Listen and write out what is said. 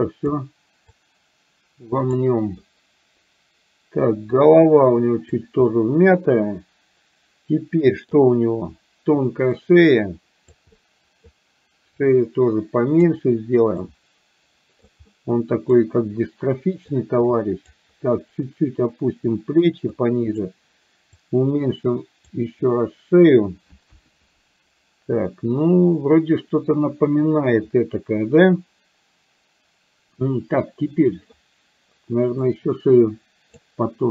Все во нем. Так, голова у него чуть тоже вмятая. Теперь что у него? Тонкая шея. Шею тоже поменьше сделаем. Он такой как дистрофичный товарищ. Так, чуть-чуть опустим плечи пониже. Уменьшим еще раз шею. Так, ну, вроде что-то напоминает этакое, да? Так, теперь, наверное, еще шею потом.